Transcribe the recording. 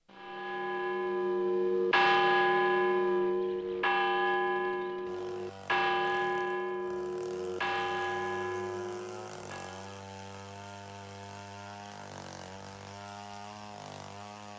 (no speech)